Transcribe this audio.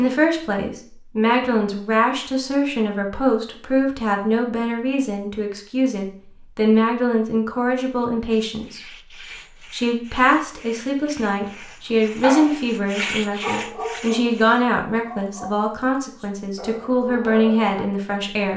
In the first place, Magdalene's rash assertion of her post proved to have no better reason to excuse it than Magdalene's incorrigible impatience. She had passed a sleepless night, she had risen feverish and wretched, and she had gone out reckless of all consequences to cool her burning head in the fresh air.